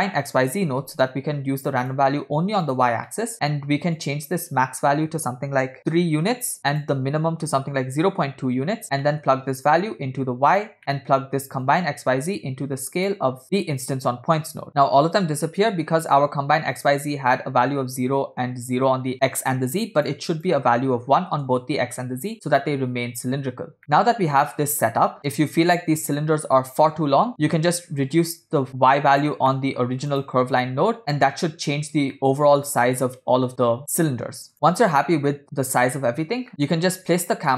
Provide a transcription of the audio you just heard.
XYZ node so that we can use the random value only on the y-axis, and we can change this max value to something like 3 units and the minimum to something like 0.2 units, and then plug this value into the y and plug this combine XYZ into the scale of the instance on points node. Now all of them disappear because our combine XYZ had a value of 0 and 0 on the x and the z, but it should be a value of 1 on both the x and the z so that they remain cylindrical. Now that we have this set up, if you feel like these cylinders are far too long, you can just reduce the y value on the original curve line node, and that should change the overall size of all of the cylinders. Once you're happy with the size of everything, you can just place the camera